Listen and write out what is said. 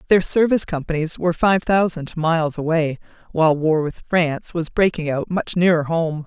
Their service companies were 5,000 miles away, while war with France was breaking out much nearer home.